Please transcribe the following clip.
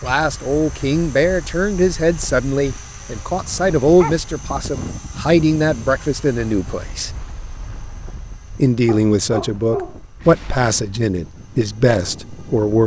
At last old King Bear turned his head suddenly and caught sight of old Mr. Possum hiding that breakfast in a new place. In dealing with such a book, what passage in it is best or worst?